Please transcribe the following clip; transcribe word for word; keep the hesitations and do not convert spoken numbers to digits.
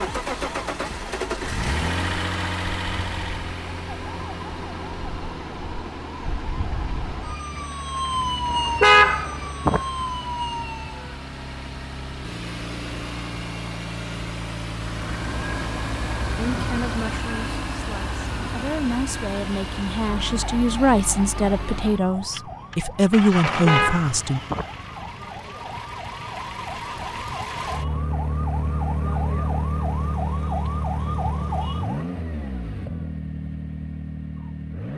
Way of making hash is to use rice instead of potatoes. If ever you went home fast and...